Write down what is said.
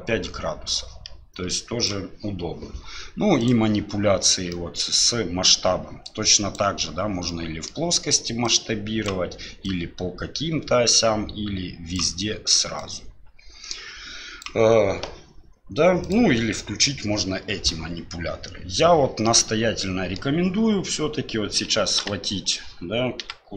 5 градусов. То есть тоже удобно. Ну и манипуляции вот с масштабом. Точно так же, да, можно или в плоскости масштабировать, или по каким-то осям, или везде сразу. Да, ну или включить можно эти манипуляторы. Я вот настоятельно рекомендую все-таки вот сейчас схватить, да,